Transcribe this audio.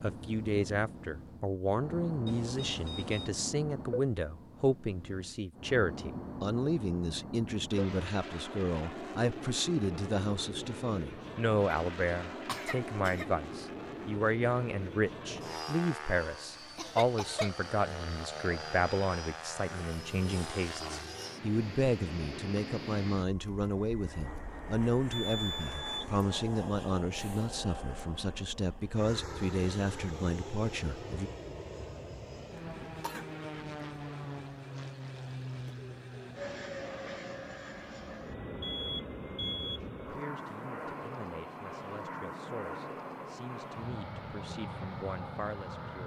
A few days after, a wandering musician began to sing at the window, hoping to receive charity. On leaving this interesting but hapless girl, I proceeded to the house of Stefani. No, Albert, take my advice. You are young and rich. Leave Paris. All is soon forgotten in this great Babylon of excitement and changing tastes. He would beg of me to make up my mind to run away with him, unknown to everybody, promising that my honor should not suffer from such a step because, 3 days after my departure, appears to you to emanate from a celestial source, seems to me to proceed from one far less pure.